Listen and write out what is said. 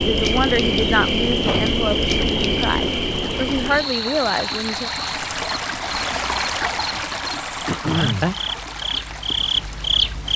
It is a wonder he did not lose the envelope of fleeting pride, for he hardly realized when he took